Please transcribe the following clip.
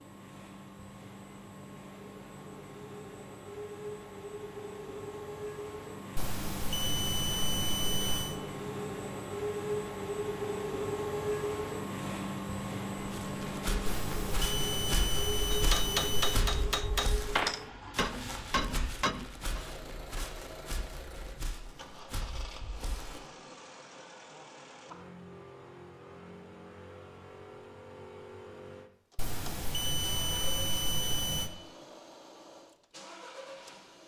(no speech)